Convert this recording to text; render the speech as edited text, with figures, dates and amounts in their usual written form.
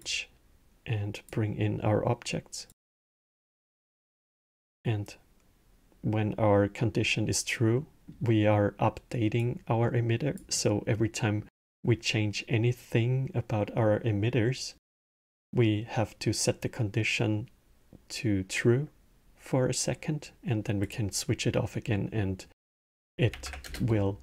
and bring in our objects. And when our condition is true, we are updating our emitter. So every time we change anything about our emitters, we have to set the condition to true for a second, and then we can switch it off again, and it will